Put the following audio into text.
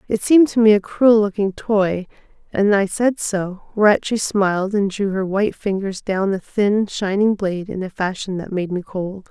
It seemed to me a cruel-looking toy, and I said so, whereat she smiled and drew her white fingers down the thin, shining blade in a fashion that made me cold.